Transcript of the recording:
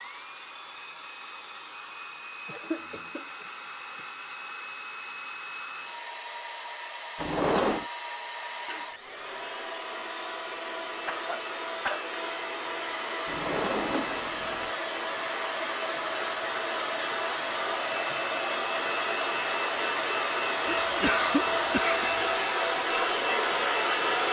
(no speech)